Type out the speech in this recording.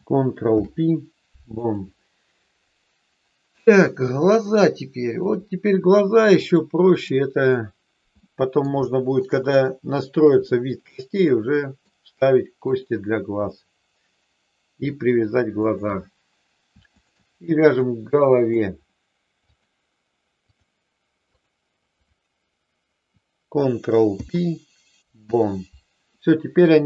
Ctrl-P. Вон. Так, глаза теперь. Вот теперь глаза еще проще. Это потом можно будет, когда настроится вид костей, уже вставить кости для глаз. И привязать глаза. И вяжем к голове. Ctrl-P. Бон. Все, теперь они